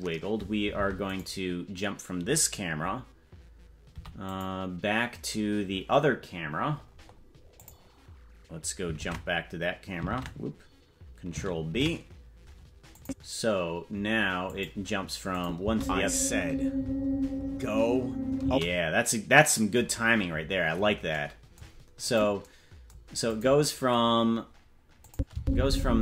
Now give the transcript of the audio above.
wiggled, we are going to jump from this camera back to the other camera. Let's go jump back to that camera. Whoop. Control B. So now it jumps from one to the other. I said, go. Yeah, that's some good timing right there. I like that. So it goes from